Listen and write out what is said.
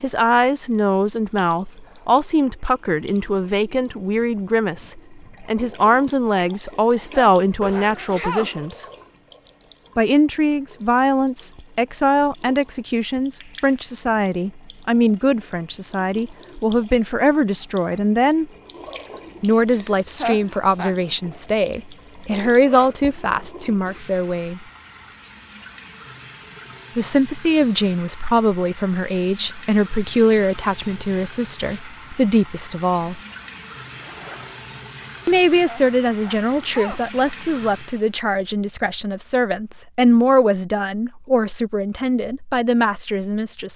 His eyes, nose, and mouth all seemed puckered into a vacant, wearied grimace, and his arms and legs always fell into unnatural positions. By intrigues, violence, exile, and executions, French society, I mean good French society, will have been forever destroyed, and then... Nor does life's stream for observation stay. It hurries all too fast to mark their way. The sympathy of Jane was probably from her age and her peculiar attachment to her sister, the deepest of all. It may be asserted as a general truth that less was left to the charge and discretion of servants, and more was done, or superintended, by the masters and mistresses.